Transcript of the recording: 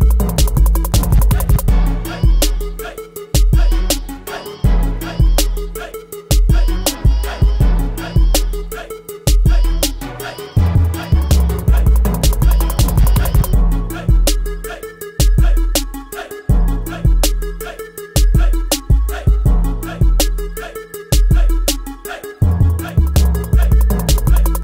(no speech)